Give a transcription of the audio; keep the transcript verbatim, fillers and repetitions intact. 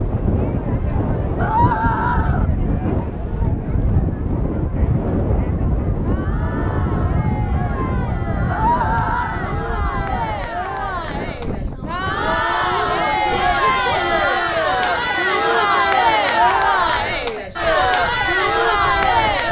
(no speech)